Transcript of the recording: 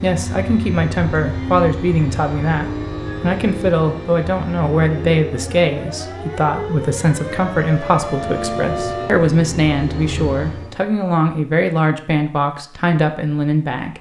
Yes, I can keep my temper. Father's beating taught me that. And I can fiddle, though I don't know where the Bay of Biscay is, he thought, with a sense of comfort impossible to express. There was Miss Nan, to be sure, tugging along a very large bandbox tied up in linen bag.